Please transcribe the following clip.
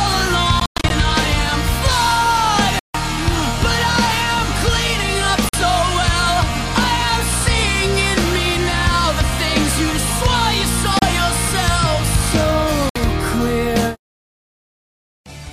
(no speech)